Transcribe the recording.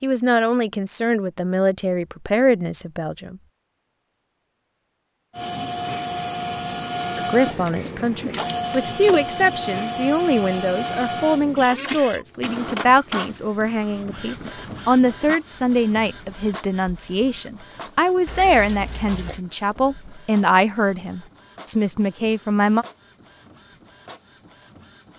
He was not only concerned with the military preparedness of Belgium, a grip on his country. With few exceptions, the only windows are folding glass doors leading to balconies overhanging the pavement. On the third Sunday night of his denunciation, I was there in that Kensington chapel, and I heard him. Dismissed Mackay from my mind.